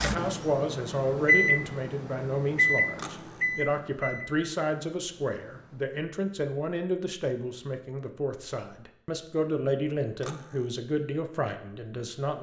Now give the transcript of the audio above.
The house was, as already intimated, by no means large. It occupied 3 sides of a square, the entrance and one end of the stables making the 4th side. I must go to Lady Linton, who is a good deal frightened and does not